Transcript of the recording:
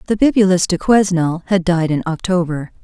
The Bibulus de Quesnel had died in October.